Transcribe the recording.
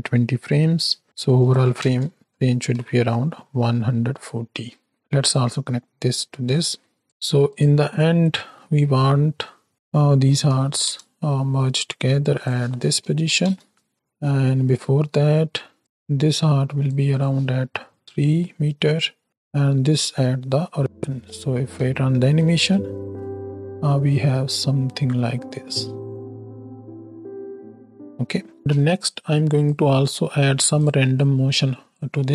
20 frames. So overall frame range should be around 140. Let's also connect this to this. So in the end, we want these hearts merged together at this position, and before that this heart will be around at 3 meters and this at the origin. So if I run the animation, we have something like this. Okay, the next I'm going to also add some random motion to this.